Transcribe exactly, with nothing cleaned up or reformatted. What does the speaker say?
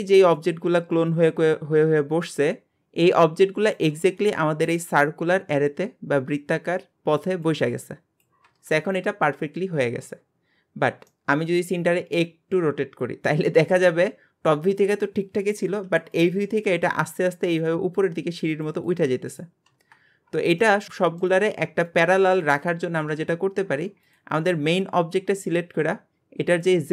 যে অবজেক্টগুলো ক্লোন হয়ে হয়ে হয়ে বসছে এই অবজেক্টগুলো এক্স্যাক্টলি আমাদের এই সার্কুলার অ্যারেতে বা বৃত্তাকার পথে বসে গেছে। সো এখন এটা পারফেক্টলি হয়ে গেছে। বাট আমি যদি সিনটারে একটু রোটেট করি তাহলে দেখা যাবে টপ ভিউ থেকে তো ঠিকঠাকই ছিল, বাট এই ভিউ থেকে এটা আস্তে আস্তে এইভাবে উপরের দিকে সিঁড়ির মতো উঠে যেতেছে। তো এটা সবগুলারে একটা প্যারালাল রাখার জন্য আমরা যেটা করতে পারি, আমাদের মেইন অবজেক্টে সিলেক্ট করা এটার যে